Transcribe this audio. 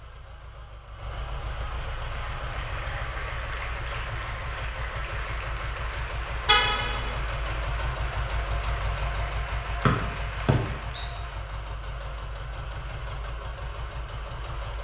(no speech)